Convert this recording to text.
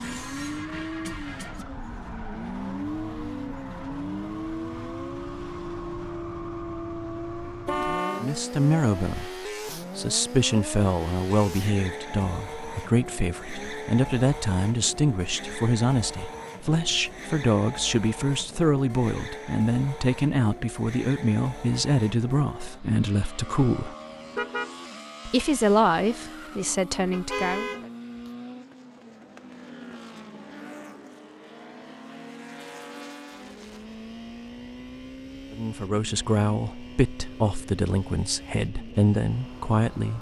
Mr. Mirabelle. Suspicion fell on a well-behaved dog, a great favorite, and up to that time distinguished for his honesty. Flesh for dogs should be first thoroughly boiled, and then taken out before the oatmeal is added to the broth, and left to cool. If he's alive, he said, turning to go. A ferocious growl bit off the delinquent's head, and then, quietly,